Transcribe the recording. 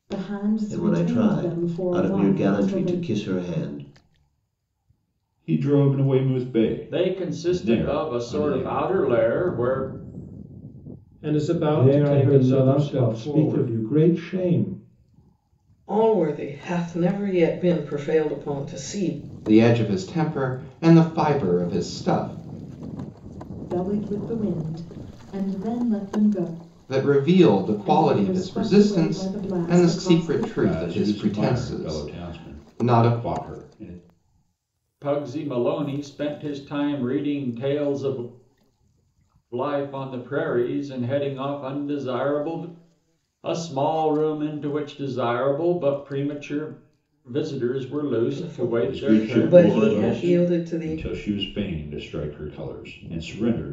And when I tried, out of mere gallantry, to kiss her hand, he drove in a Weymouth Bay. They consisted of a sort of outer lair where... And is about to take another step speak of you, great shame. Allworthy hath never yet been prevailed upon to see the edge of his temper and the fibre of his stuff. Bellied with the wind, and then let them go. That revealed the quality of his resistance and the secret truth of his pretenses. Not a fodder. Pugsy Maloney spent his time reading tales of life on the prairies and heading off undesirable, a small room into which desirable but premature visitors were loosed to wait their turn. But he had yielded to the... Until she was fain to strike her colors and surrendered